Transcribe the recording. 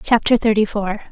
Chapter 34.